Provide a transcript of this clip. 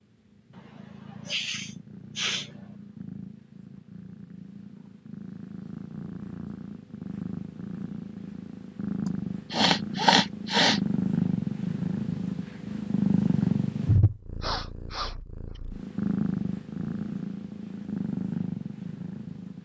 (no speech)